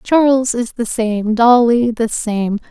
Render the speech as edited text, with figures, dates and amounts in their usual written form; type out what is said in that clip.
Charles is the same, Dolly the same,